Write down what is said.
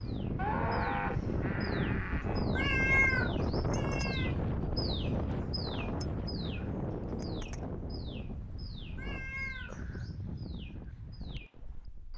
(no speech)